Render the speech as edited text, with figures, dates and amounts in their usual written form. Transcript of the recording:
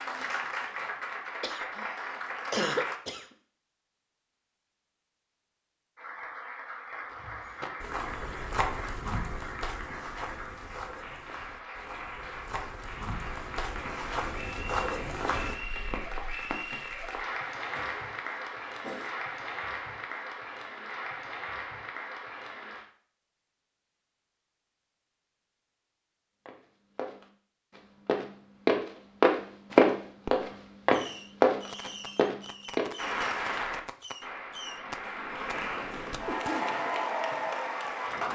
(no speech)